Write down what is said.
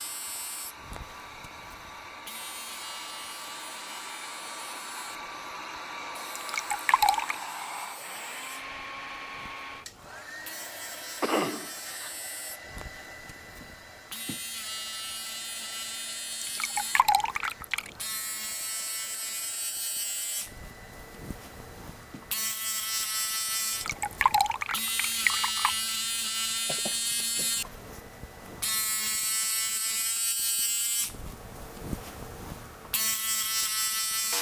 (no speech)